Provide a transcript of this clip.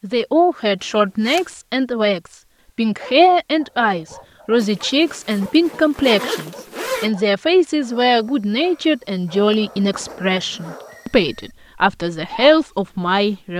They all had short necks and legs, pink hair and eyes, rosy cheeks and pink complexions, and their faces were good-natured and jolly in expression. After the health of my